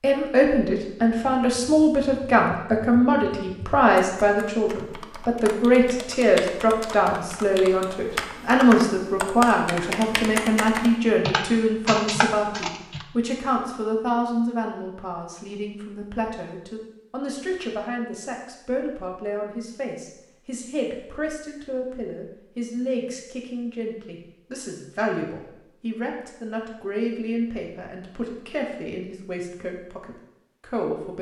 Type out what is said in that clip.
Em opened it and found a small bit of gum, a commodity prized by the children. But the great tears dropped down slowly onto it. Animals that require water have to make a nightly journey to and from the Sabaki, which accounts for the thousands of animal paths leading from the plateau to... On the stretcher behind the sacks, Bonaparte lay on his face, his head pressed into a pillow, his legs kicking gently. This is valuable. He wrapped the nut gravely in paper and put it carefully in his waistcoat pocket. Coal for